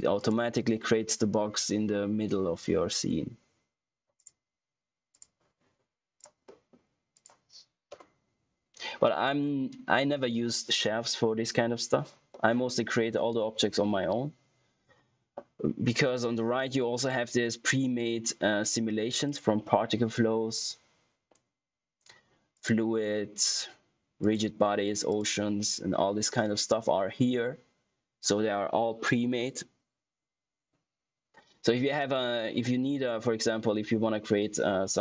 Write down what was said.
automatically creates the box in the middle of your scene. But I never use shelves for this kind of stuff. I mostly create all the objects on my own. Because on the right you also have this pre-made simulations from particle flows, fluids, rigid bodies, oceans, and all this kind of stuff are here. So they are all pre-made. So if you have if you need for example, if you want to create some